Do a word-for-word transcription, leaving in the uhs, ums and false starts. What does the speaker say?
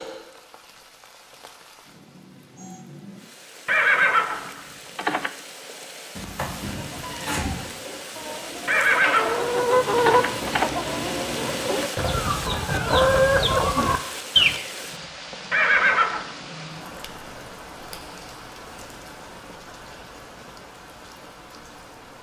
(no speech)